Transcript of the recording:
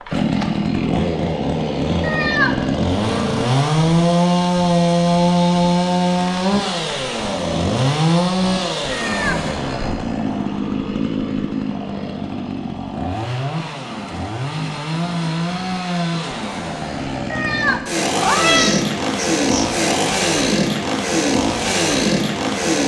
(no speech)